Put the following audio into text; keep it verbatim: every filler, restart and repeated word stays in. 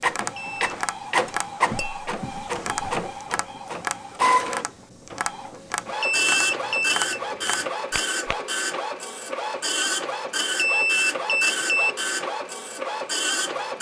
(no speech)